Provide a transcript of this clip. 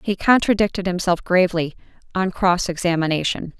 He contradicted himself gravely on cross-examination.